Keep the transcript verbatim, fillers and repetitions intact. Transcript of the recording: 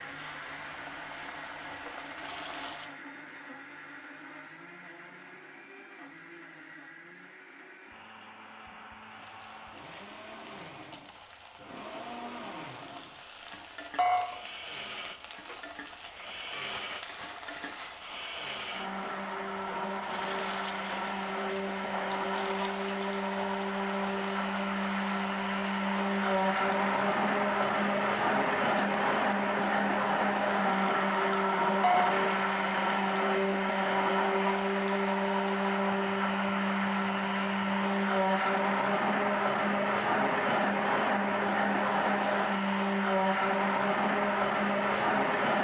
(no speech)